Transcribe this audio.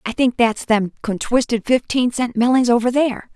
I think that's them twisted 15-cent melons over there.